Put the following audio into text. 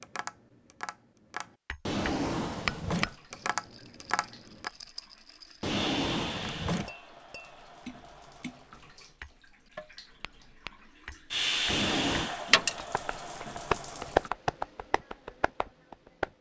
(no speech)